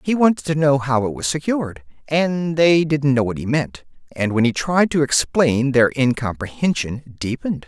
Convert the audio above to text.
He wanted to know how it was secured, and they didn't know what he meant. And when he tried to explain, their incomprehension deepened.